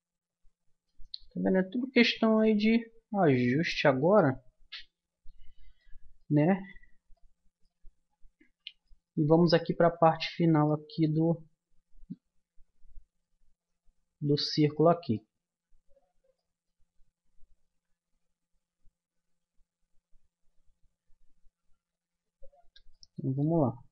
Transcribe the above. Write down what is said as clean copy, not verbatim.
Tá vendo? É tudo questão aí de ajuste agora, né? E vamos aqui para a parte final aqui do círculo aqui. Então, vamos lá.